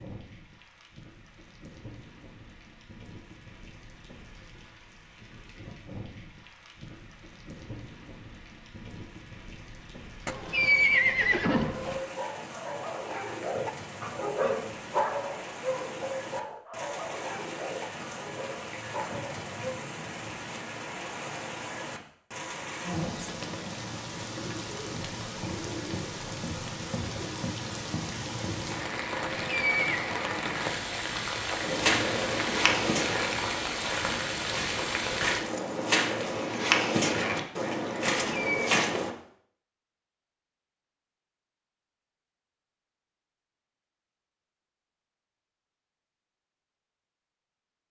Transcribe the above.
(no speech)